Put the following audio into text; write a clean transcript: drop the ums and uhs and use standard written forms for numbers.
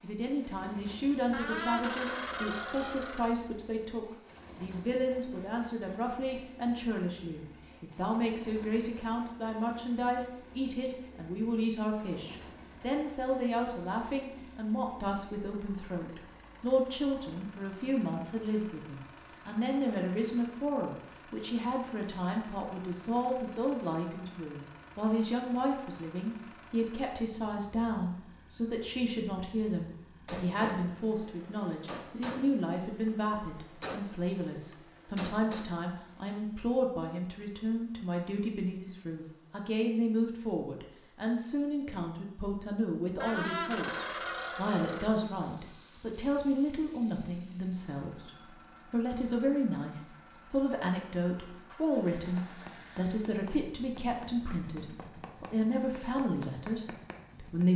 If at any time they shewed unto the savages the excessive price which they took, these villains would answer them roughly and churlishly, If thou make so great account of thy merchandise, eat it, and we will eat our fish. Then fell they out a-laughing, and mocked us with open throat. Lord Chiltern for a few months had lived with them, and then there had arisen a quarrel, which he had for a time thought would dissolve his old life in ruin. While his young wife was living, he had kept his sighs down, so that she should not hear them, but he had been forced to acknowledge that his new life had been vapid and flavourless. From time to time I am implored by him to return to my duty beneath his roof. Again they moved forward, and soon encountered Poltanu with all his host. Violet does write, but tells me little or nothing themselves. Her letters are very nice, full of anecdote, well written, letters that are fit to be kept and printed, but they are never family letters. When they